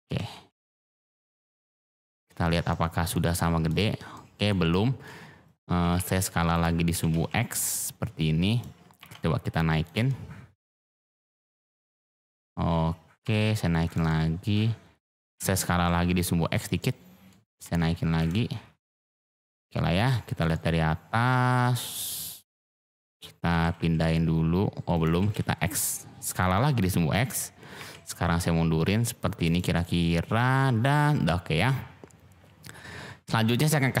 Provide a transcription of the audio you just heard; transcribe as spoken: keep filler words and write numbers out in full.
Oke. Kita lihat apakah sudah sama gede. Oke, belum. Uh, saya skala lagi di sumbu X seperti ini. Coba kita naikin. Oke, saya naikin lagi. Saya skala lagi di sumbu X dikit. Saya naikin lagi. Oke lah ya, kita lihat dari atas. Kita pindahin dulu. Oh belum, kita X. Skala lagi di sumbu X. Sekarang saya mundurin seperti ini kira-kira. Dan udah oke ya. Selanjutnya saya akan